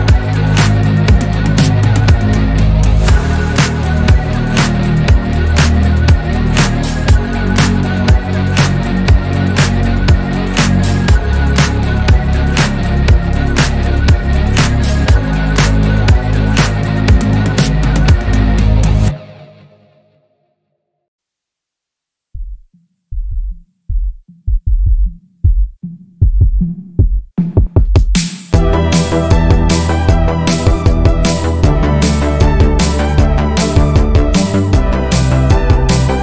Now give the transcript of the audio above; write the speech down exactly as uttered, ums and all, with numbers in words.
(no speech)